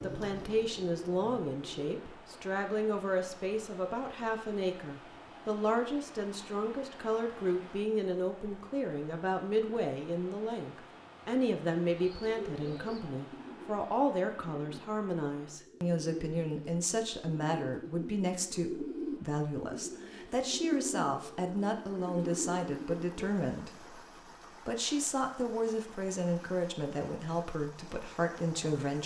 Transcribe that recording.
The plantation is long in shape, straggling over a space of about half an acre, the largest and strongest colored group being in an open clearing about midway in the length. Any of them may be planted in company, for all their colors harmonize. Camille's opinion in such a matter would be next to valueless, that she herself had not alone decided but determined. But she sought the words of praise and encouragement that would help her to put heart into adventure.